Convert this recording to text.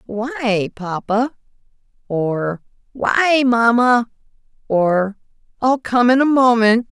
"Why, Papa?" or "Why, Mama?" or "I'll come in a moment."